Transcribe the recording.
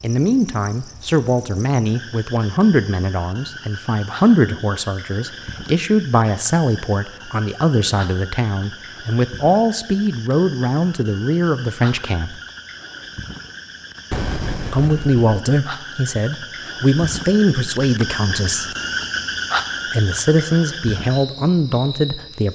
In the meantime, Sir Walter Manny, with 100 men-at-arms and 500 horse archers, issued by a sally-port on the other side of the town, and with all speed rode round to the rear of the French camp. "Come with me, Walter," he said. "We must fain persuade the Countess." And the citizens beheld undaunted the